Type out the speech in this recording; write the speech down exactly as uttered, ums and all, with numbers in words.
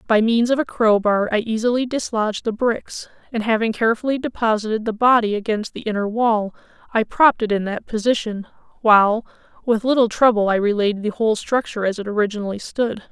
By means of a crowbar, I easily dislodged the bricks, and having carefully deposited the body against the inner wall, I propped it in that position, while, with little trouble, I relaid the whole structure as it originally stood.